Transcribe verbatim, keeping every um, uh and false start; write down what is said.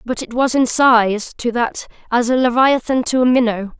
but it was in size to that as a leviathan to a minnow.